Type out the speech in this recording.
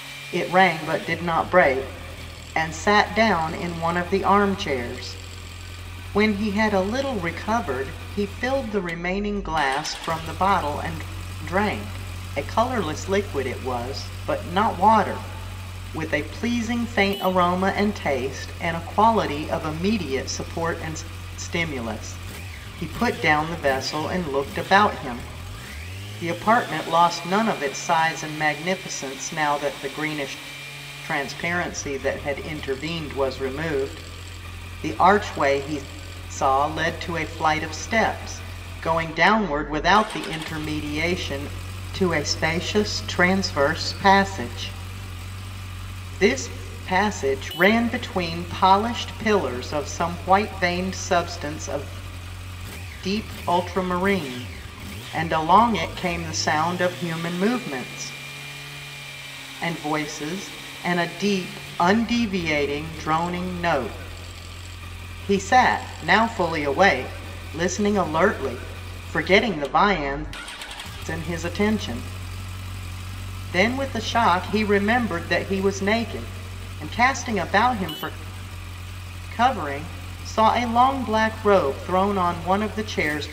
It rang but did not break, and sat down in one of the armchairs. When he had a little recovered, he filled the remaining glass from the bottle and drank. A colorless liquid it was, but not water, with a pleasing faint aroma and taste, and a quality of immediate support and stimulus. He put down the vessel and looked about him. The apartment lost none of its size and magnificence now that the greenish transparency that had intervened was removed. The archway, he saw, led to a flight of steps, going downward without the intermediation to a spacious transverse passage. This passage ran between polished pillars of some white-veined substance of deep ultramarine, and along it came the sound of human movements and voices, and a deep, undeviating, droning note. He sat, now fully awake, listening alertly, forgetting the viands and his attention. Then with a shock he remembered that he was naked, and casting about him for covering, saw a long black robe thrown on one of the chairs